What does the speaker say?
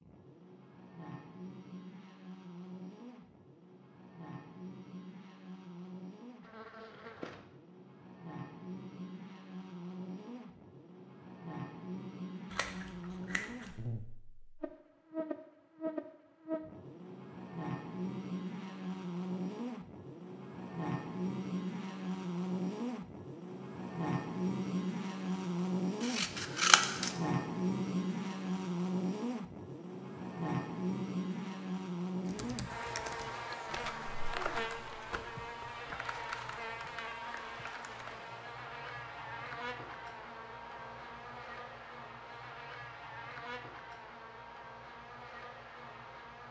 (no speech)